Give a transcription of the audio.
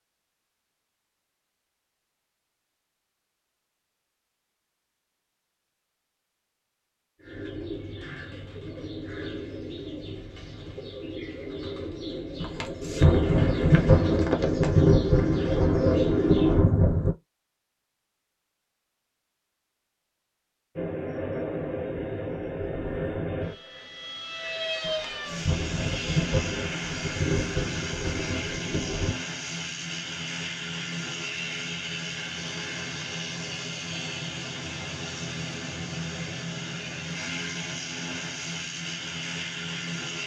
(no speech)